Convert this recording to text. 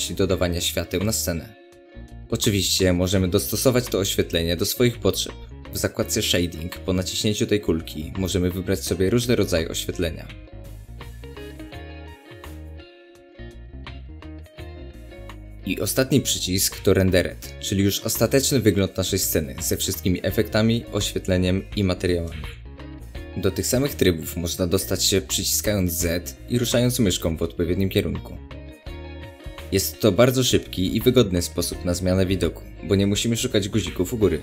dodawania świateł na scenę. Oczywiście możemy dostosować to oświetlenie do swoich potrzeb. W zakładce Shading po naciśnięciu tej kulki możemy wybrać sobie różne rodzaje oświetlenia. I ostatni przycisk to Rendered, czyli już ostateczny wygląd naszej sceny ze wszystkimi efektami, oświetleniem i materiałami. Do tych samych trybów można dostać się przyciskając Z i ruszając myszką w odpowiednim kierunku. Jest to bardzo szybki i wygodny sposób na zmianę widoku, bo nie musimy szukać guzików u góry.